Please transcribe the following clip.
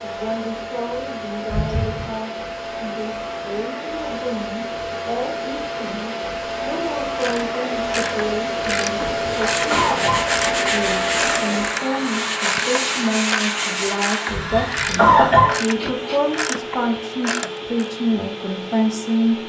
When the story divided us into original dreams or instincts, no more frozen separation persisted. In accordance with this moment of life reduction, we performed a spontaneous preaching of Francine